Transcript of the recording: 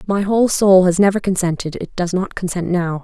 My whole soul has never consented, it does not consent now.